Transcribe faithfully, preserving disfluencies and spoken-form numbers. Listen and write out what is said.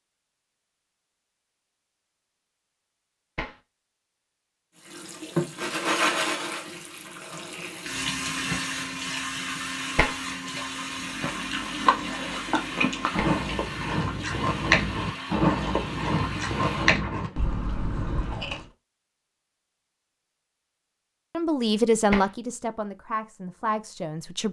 Believe it is unlucky to step on the cracks in the flagstones, which are